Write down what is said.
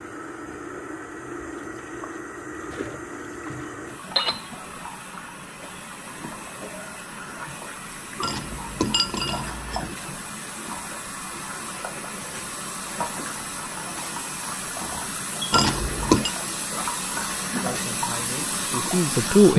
Betul